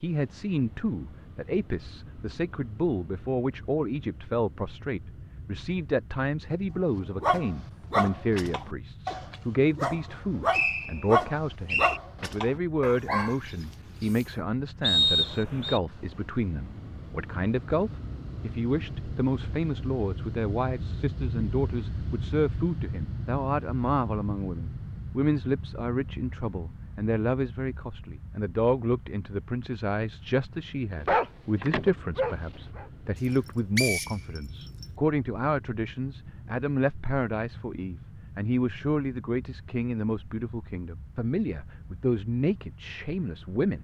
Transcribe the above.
He had seen, too, that Apis, the sacred bull before which all Egypt fell prostrate, received at times heavy blows of a cane from inferior priests, who gave the beast food and brought cows to him. But with every word and motion he makes her understand that a certain gulf is between them. What kind of gulf? If he wished, the most famous lords with their wives, sisters, and daughters would serve food to him. Thou art a marvel among women. Women's lips are rich in trouble, and their love is very costly. And the dog looked into the prince's eyes just as she had, with this difference, perhaps, that he looked with more confidence. According to our traditions, Adam left paradise for Eve, and he was surely the greatest king in the most beautiful kingdom, familiar with those naked, shameless women.